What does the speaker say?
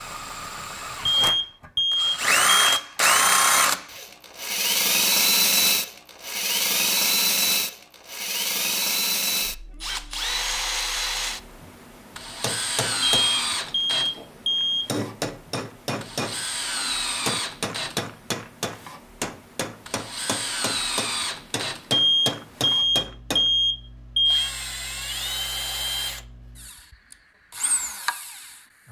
(no speech)